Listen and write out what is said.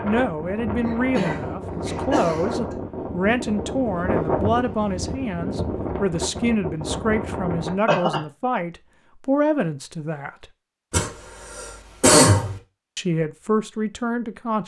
No, it had been real enough. His clothes, rent and torn, and the blood upon his hands, where the skin had been scraped from his knuckles in the fight, bore evidence to that. She had first returned to consciousness